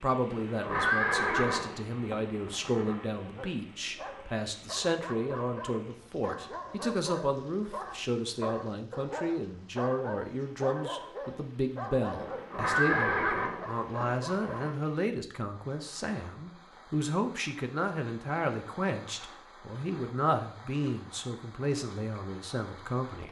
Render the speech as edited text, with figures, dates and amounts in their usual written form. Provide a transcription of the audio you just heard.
Probably that was what suggested to him the idea of strolling down the beach, past the sentry and on toward the fort. He took us up on the roof, showed us the outlying country, and jarred our eardrums with the big bell. I stayed there, Aunt Liza and her latest conquest, Sam, whose hope she could not have entirely quenched, or he would not have beamed so complacently on the assembled company.